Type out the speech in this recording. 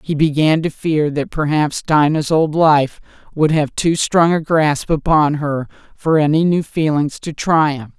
He began to fear that perhaps Dinah's old life would have too strong a grasp upon her for any new feelings to triumph.